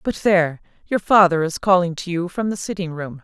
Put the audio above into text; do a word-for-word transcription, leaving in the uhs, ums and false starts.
But there, your father is calling to you from the sitting-room.